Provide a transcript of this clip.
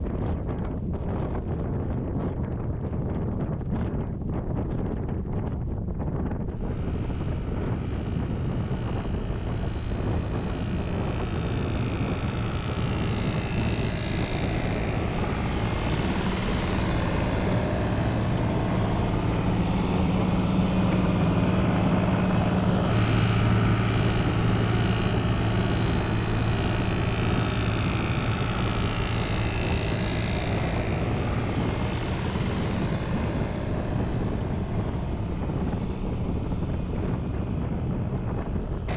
(no speech)